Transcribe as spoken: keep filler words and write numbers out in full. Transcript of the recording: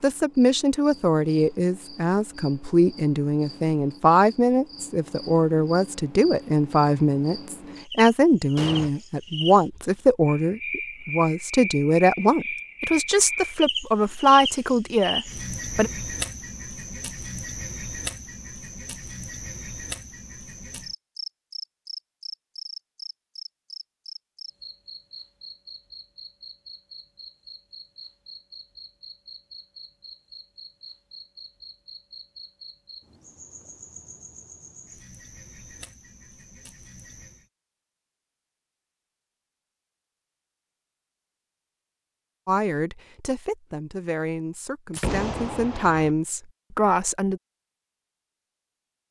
The submission to authority is as complete in doing a thing in five minutes, if the order was to do it in five minutes, as in doing it at once, if the order was to do it at once. It was just the flip of a fly-tickled ear, but required to fit them to varying circumstances and times. Grass under